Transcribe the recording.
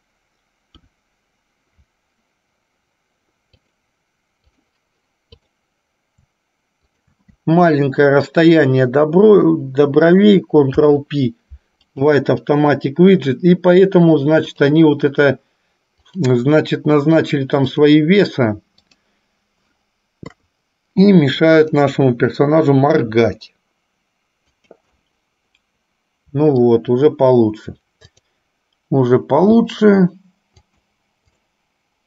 Маленькое расстояние до бровей, Ctrl-P, White Automatic Widget, и поэтому, значит, они вот это, значит, назначили там свои веса и мешают нашему персонажу моргать. Ну вот, уже получше. Уже получше.